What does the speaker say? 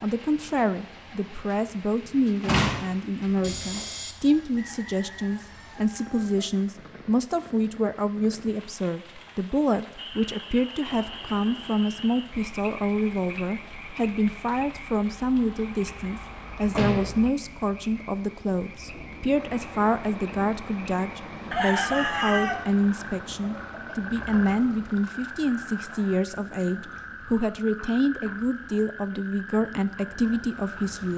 On the contrary, the press, both in England and in America, teemed with suggestions and suppositions, most of which were obviously absurd. The bullet, which appeared to have come from a small pistol or revolver, had been fired from some little distance, as there was no scorching of the clothes. Appeared, as far as the guard could judge by so hurried an inspection, to be a man between 50 and 60 years of age, who had retained a good deal of the vigor and activity of his youth.